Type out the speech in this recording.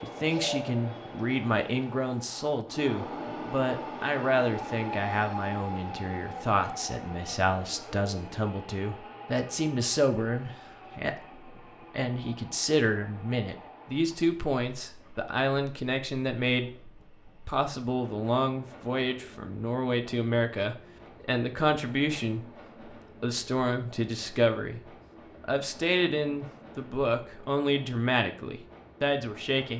Thinks she can read my ingrown soul, too. But I rather think I have my own interior thoughts that Miss Alice doesn't tumble to. That seemed to sober him, and he considered a minute. These 2 points, the island connection that made possible the long voyage from Norway to America, and the contribution of storm to discovery, I've stated in the book only dramatically. Sides were shaking.